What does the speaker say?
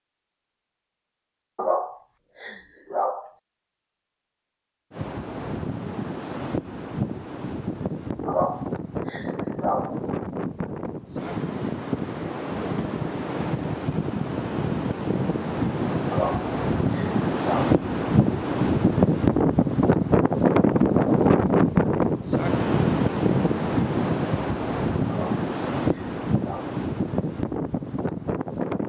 (no speech)